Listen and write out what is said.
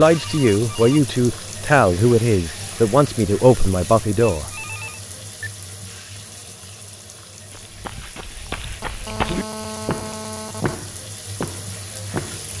obliged to you were you to tell who it is that wants me to open my buffy door.